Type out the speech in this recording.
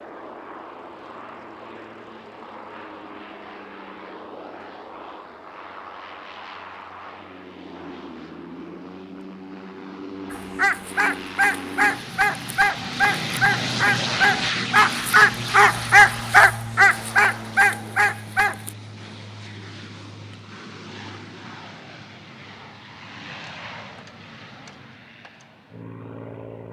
(no speech)